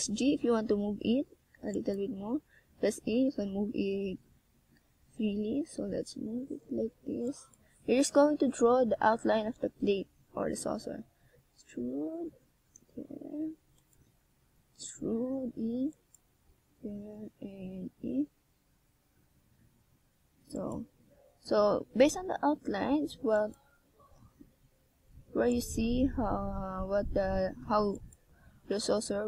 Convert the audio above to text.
G, if you want to move it a little bit more, press A, you can move it freely. So let's move it like this. We're just going to draw the outline of the plate or the saucer. Extrude there, extrude E there, and E. So based on the outlines, where you see how the saucer